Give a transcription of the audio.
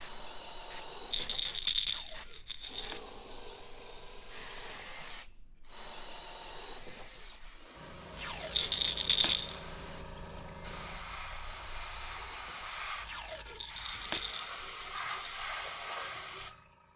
(no speech)